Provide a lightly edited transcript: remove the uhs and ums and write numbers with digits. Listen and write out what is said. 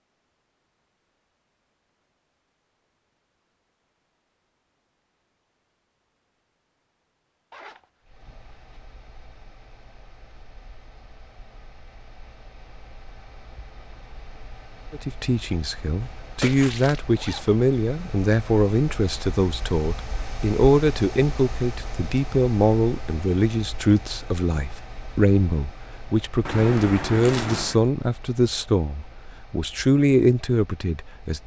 Teaching skill, to use that which is familiar and therefore of interest to those taught, in order to inculcate the deeper moral and religious truths of life. Rainbow, which proclaimed the return of the sun after the storm, was truly interpreted as